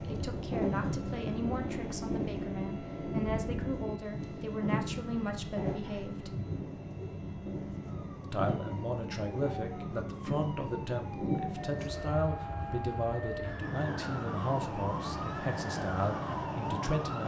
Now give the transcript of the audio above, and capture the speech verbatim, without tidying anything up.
They took care not to play any more tricks on the baker man, and as they grew older, they were naturally much better behaved. Tile and mortar triglyphic that the front of the temple, if tetrastyle, would be divided into nineteen and a half parts, if hexastyle, into twenty-nine